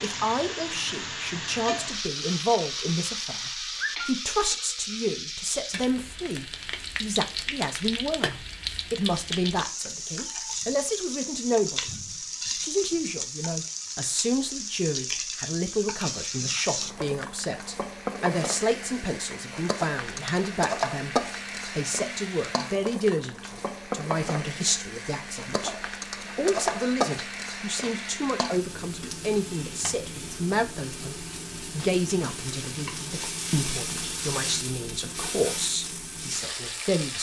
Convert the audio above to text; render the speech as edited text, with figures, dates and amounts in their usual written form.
if I or she should chance to be involved in this affair, he trusts to you to set them free, exactly as we were. It must have been that, said the king, unless it was written to nobody. Which isn't usual, you know. As soon as the jury had a little recovered from the shock of being upset, and their slates and pencils had been found and handed back to them, they set to work very diligently to write out a history of the accident. All except the lizard, who seemed too much overcome to do anything but sit with its mouth open, gazing up into the roof. Important, Your Majesty means, of course, he said in a very